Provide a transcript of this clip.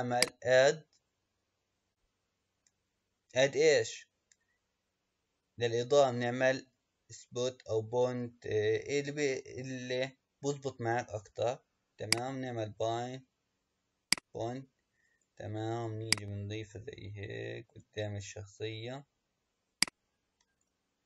اعمل اد ايش للاضاءة، بنعمل سبوت او بوينت اللي بضبط معك اكتر. تمام، نعمل بوينت. تمام، نيجي بنضيفها زي هيك قدام الشخصية.